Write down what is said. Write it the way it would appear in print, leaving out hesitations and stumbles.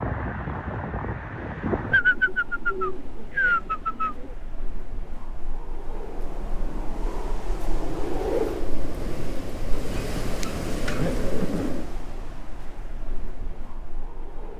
(no speech)